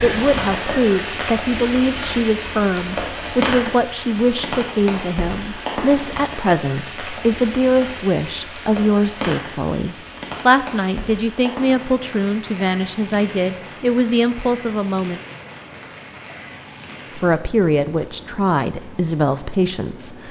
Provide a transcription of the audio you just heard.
It would have proved that he believed she was firm, which was what she wished to seem to him. This, at present, is the dearest wish of yours faithfully. Last night, did you think me a poltroon to vanish as I did? It was the impulse of a moment. For a period which tried Isabel's patience,